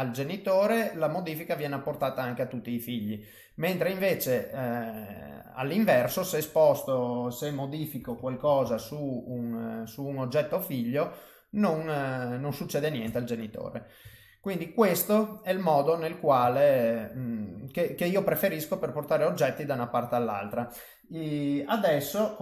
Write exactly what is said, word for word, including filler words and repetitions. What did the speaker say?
al genitore, la modifica viene apportata anche a tutti i figli, mentre invece eh, all'inverso, se sposto, se modifico qualcosa su un, su un oggetto figlio, non, eh, non succede niente al genitore. Quindi questo è il modo nel quale mh, che, che io preferisco per portare oggetti da una parte all'altra. Adesso